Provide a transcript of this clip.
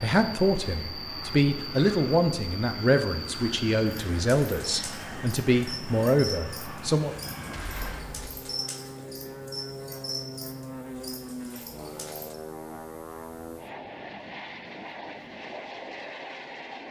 They had taught him to be a little wanting in that reverence which he owed to his elders, and to be, moreover, somewhat